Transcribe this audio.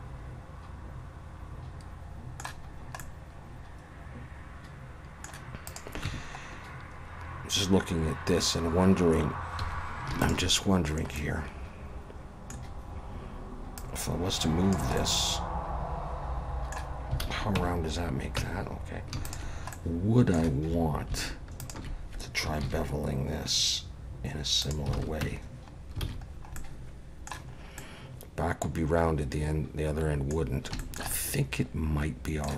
Just looking at this and wondering, I'm just wondering here, if I was to move this, how round does that make that? Okay. Would I want to try beveling this in a similar way? Back would be rounded, the other end wouldn't. I think it might be all